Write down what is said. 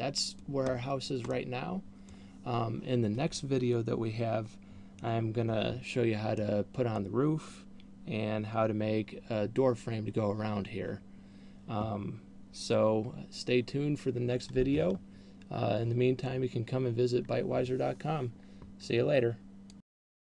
That's where our house is right now. In the next video that we have, I'm gonna show you how to put on the roof and how to make a door frame to go around here. So stay tuned for the next video. In the meantime, you can come and visit Bytewiser.com. See you later.